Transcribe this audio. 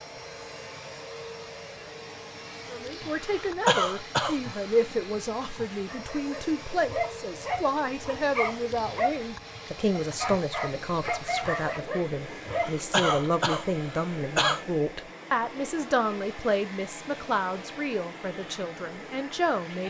Or take another, even if it was offered me between two plates, as fly to heaven without wing. The king was astonished when the carpets were spread out before him, and he saw the lovely thing Dummling had brought. Mrs. Darnley played Miss McLeod's reel for the children, and Jo made